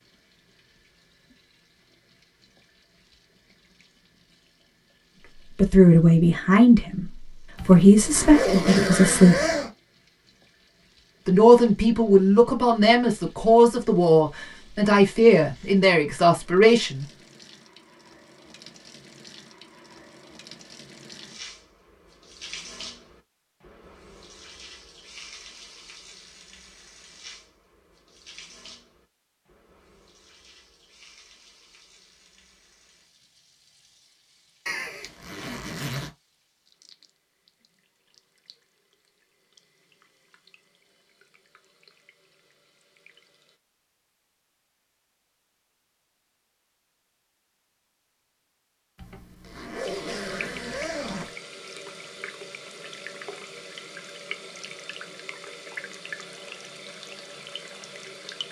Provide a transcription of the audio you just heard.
but threw it away behind him, for he suspected that it was asleep. The northern people will look upon them as the cause of the war, and I fear, in their exasperation,